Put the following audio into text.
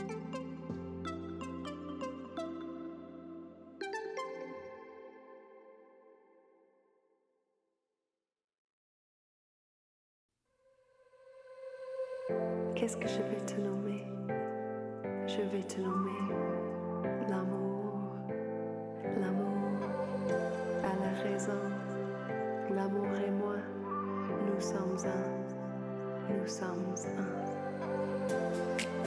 Qu'est-ce que je vais te nommer? Je vais te nommer l'amour, l'amour a la raison. L'amour et moi, nous sommes un, nous sommes un.